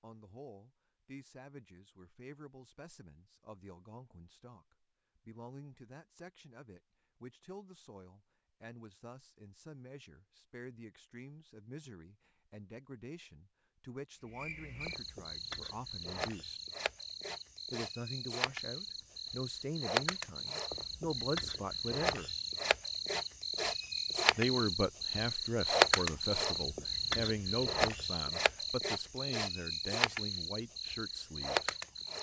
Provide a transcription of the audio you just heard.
On the whole, these savages were favorable specimens of the Algonquin stock, belonging to that section of it which tilled the soil, and was thus in some measure spared the extremes of misery and degradation to which the wandering hunter tribes were often reduced. There was nothing to wash out, no stain of any kind, no blood spot whatever. They were but half dressed for the festival, having no cloaks on, but displaying their dazzling white shirt sleeves.